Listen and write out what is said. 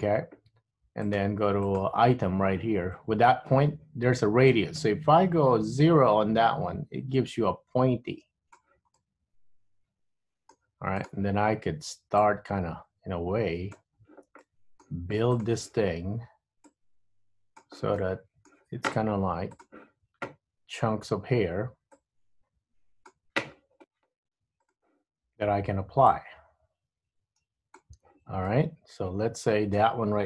okay? And then go to item right here. With that point, there's a radius. So if I go 0 on that one, it gives you a pointy. All right, and then I could start kind of, in a way, build this thing so that it's kind of like chunks of hair that I can apply. All right, so let's say that one right